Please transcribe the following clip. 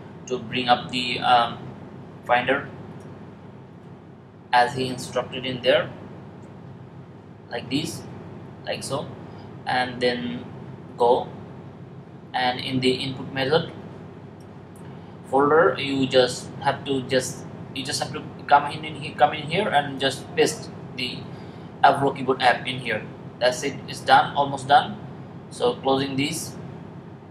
to bring up the Finder as he instructed in there, like this, like so, and then go, and in the input method folder you just have to come in here and just paste the Avro keyboard app in here. That's it, it's done, almost done. So closing this,